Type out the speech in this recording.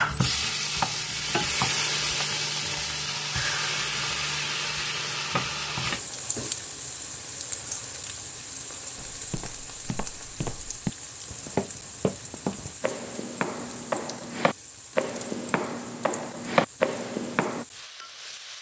(no speech)